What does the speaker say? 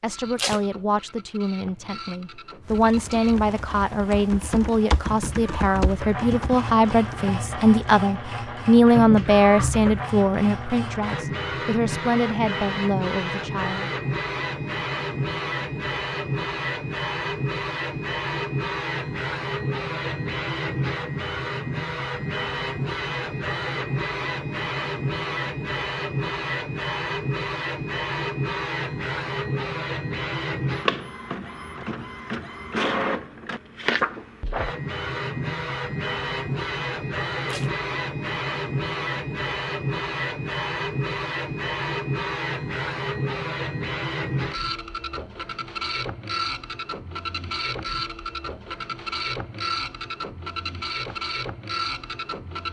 Estabrook Elliott watched the two women intently. The one standing by the cot arrayed in simple yet costly apparel with her beautiful high-bred face, and the other, kneeling on the bare, sanded floor in her print dress, with her splendid head bent low over the child.